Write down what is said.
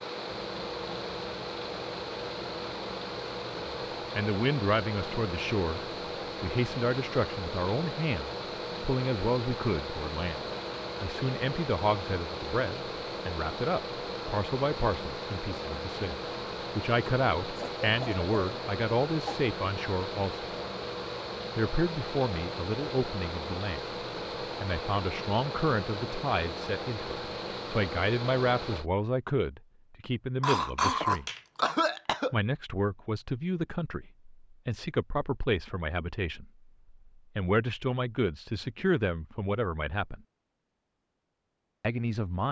and the wind driving us toward the shore, we hastened our destruction with our own hands, pulling as well as we could toward land. We soon emptied the hogshead of the bread, and wrapped it up, parcel by parcel, in pieces of the sail, which I cut out, and, in a word, I got all this safe on shore also. There appeared before me a little opening of the land, and I found a strong current of the tide set into it, so I guided my raft as well as I could to keep in the middle of the stream. My next work was to view the country, and seek a proper place for my habitation, and where to stow my goods to secure them from whatever might happen. Agonies of mind